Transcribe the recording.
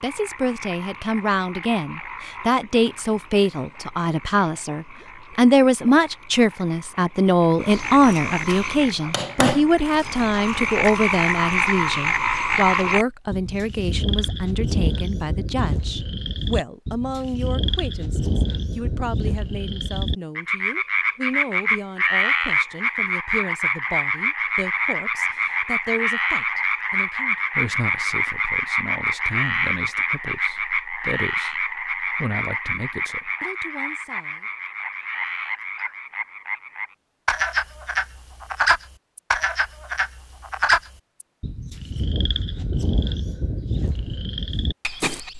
Bessie's birthday had come round again, that date so fatal to Ida Palliser, and there was much cheerfulness at the Knoll in honour of the occasion, but he would have time to go over them at his leisure, while the work of interrogation was undertaken by the judge. Well, among your acquaintances, he would probably have made himself known to you. We know beyond all question from the appearance of the body, the corpse, that there was a fight, an encounter. There's not a safer place in all this town than is the Cripples. That is, when I like to make it so. A little to one side.